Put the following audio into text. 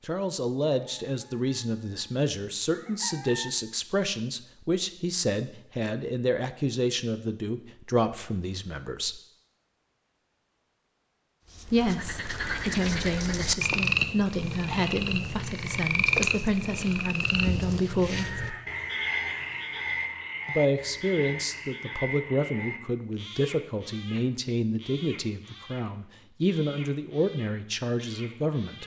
Charles alleged as the reason of this measure certain seditious expressions which, he said, had, in their accusation of the duke, dropped from these members. "Yes," returned Jane maliciously, nodding her head in emphatic assent as the princess and Brandon rode on before us. By experience that the public revenue could with difficulty maintain the dignity of the crown, even under the ordinary charges of government.